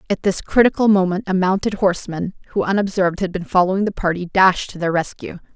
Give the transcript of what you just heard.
At this critical moment, a mounted horseman, who unobserved had been following the party, dashed to their rescue.